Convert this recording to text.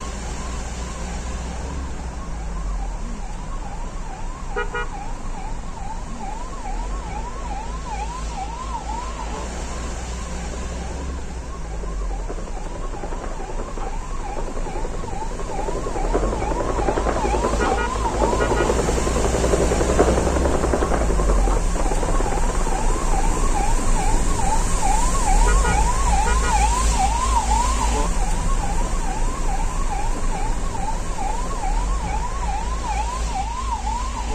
(no speech)